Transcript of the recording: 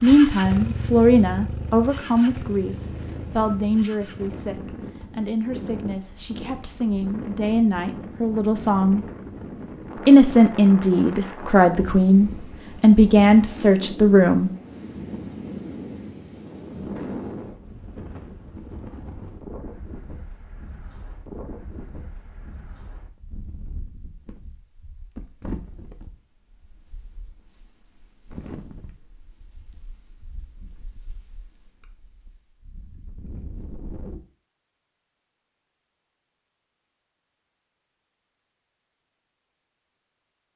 Meantime, Florina, overcome with grief, fell dangerously sick, and in her sickness she kept singing, day and night, her little song. "Innocent indeed," cried the queen, and began to search the room.